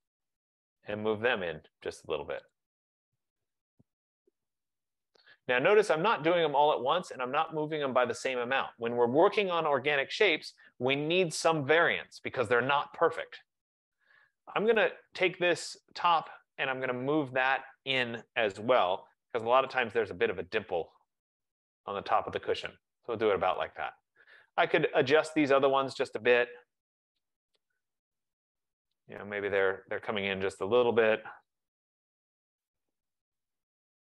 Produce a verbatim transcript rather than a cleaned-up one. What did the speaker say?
and move them in just a little bit. Now notice I'm not doing them all at once and I'm not moving them by the same amount. When we're working on organic shapes, we need some variance because they're not perfect. I'm gonna take this top and I'm gonna move that in as well, because a lot of times there's a bit of a dimple on the top of the cushion. So we'll do it about like that. I could adjust these other ones just a bit. You know, maybe they're, they're coming in just a little bit.